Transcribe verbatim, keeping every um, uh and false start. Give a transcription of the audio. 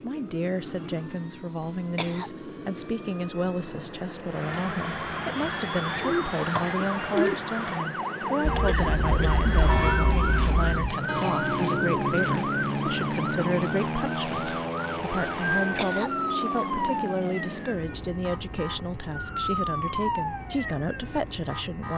"My dear," said Jenkins, revolving the news, and speaking as well as his chest would allow him, "it must have been a trick played him by the young college gentleman. Were I told that I might lie in bed every morning until nine or ten o'clock, as a great favour, I should consider it a great punishment." Apart from home troubles, she felt particularly discouraged in the educational task she had undertaken. "She's gone out to fetch it, I shouldn't